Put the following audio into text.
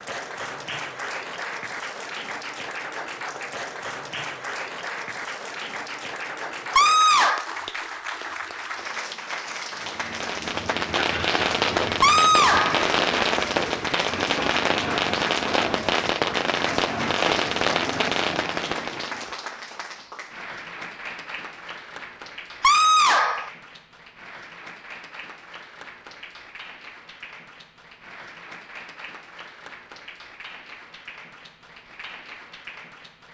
(no speech)